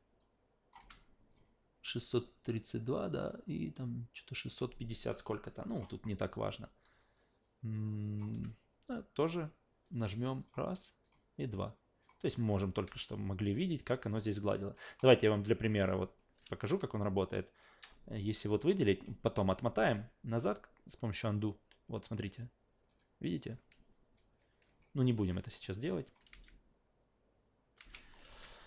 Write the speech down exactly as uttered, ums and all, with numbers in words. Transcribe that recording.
шестьсот тридцать два, да, и там что-то шестьсот пятьдесят сколько-то. Ну, тут не так важно. М-м- тоже нажмем раз и два. То есть мы можем только что могли видеть, как оно здесь гладило. Давайте я вам для примера вот покажу, как он работает. Если вот выделить, потом отмотаем назад с помощью undo. Вот, смотрите. Видите? Ну, не будем это сейчас делать.